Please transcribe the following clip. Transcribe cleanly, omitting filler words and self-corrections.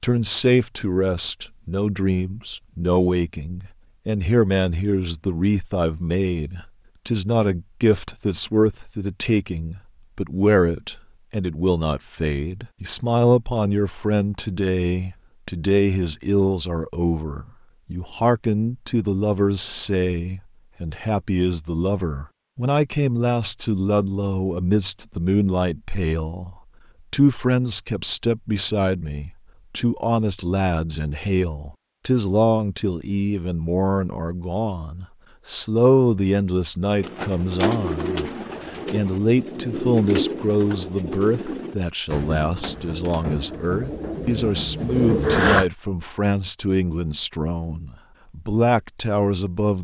turns safe to rest, no dreams, no waking. And here, man, here's the wreath I've made. 'Tis not a gift that's worth the taking, but wear it, and it will not fade. You smile upon your friend today, today his ills are over. You hearken to the lover's say, and happy is the lover. When I came last to Ludlow amidst the moonlight pale, 2 friends kept step beside me, 2 honest lads and hale. 'Tis long till eve and morn are gone, slow the endless night comes on, and late to fullness grows the birth that shall last as long as earth. These are smooth tonight from France to England strown, black towers above